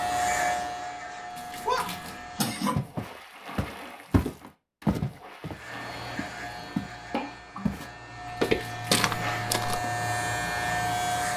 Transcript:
(no speech)